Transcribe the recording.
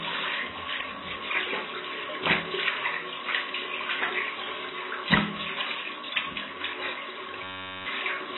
(no speech)